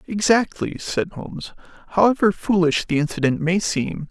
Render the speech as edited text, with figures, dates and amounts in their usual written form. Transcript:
"Exactly," said Holmes. "However foolish the incident may seem,